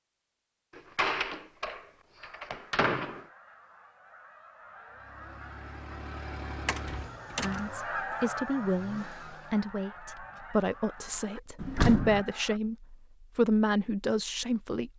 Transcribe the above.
Is to be willing and wait. But I ought to say it, and bear the shame, for the man who does shamefully